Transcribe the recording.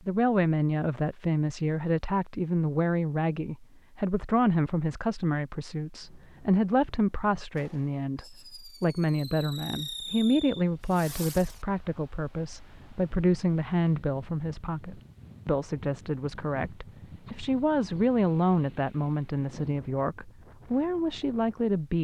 The railway mania of that famous year had attacked even the wary Raggy, had withdrawn him from his customary pursuits, and had left him prostrate in the end, like many a better man. He immediately replied to the best practical purpose by producing the handbill from his pocket. Bill suggested was correct. If she was really alone at that moment in the city of York, where was she likely to be?